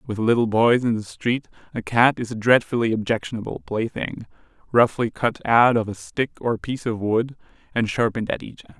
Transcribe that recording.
With little boys in the street, a cat is a dreadfully objectionable plaything, roughly cut out of a stick or piece of wood and sharpened at each end.